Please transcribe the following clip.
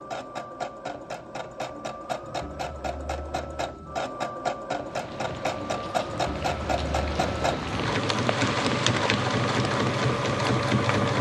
(no speech)